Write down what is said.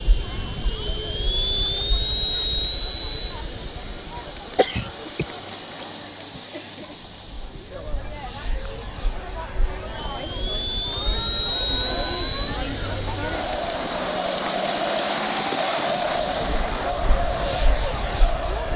(no speech)